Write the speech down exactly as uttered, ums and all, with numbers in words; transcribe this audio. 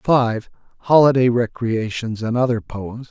five. Holiday Recreations and Other Poems.